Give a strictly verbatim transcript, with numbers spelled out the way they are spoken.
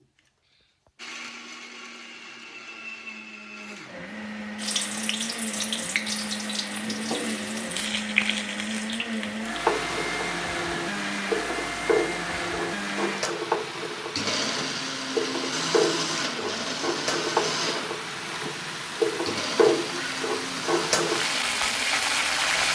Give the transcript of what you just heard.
(no speech)